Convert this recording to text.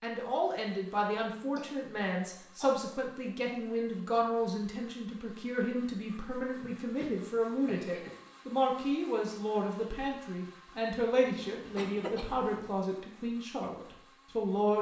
and all ended by the unfortunate man's subsequently getting wind of Goneril's intention to procure him to be permanently committed for a lunatic. The Marquis was Lord of the Pantry, and her Ladyship Lady of the Powder Closet to Queen Charlotte. So Lord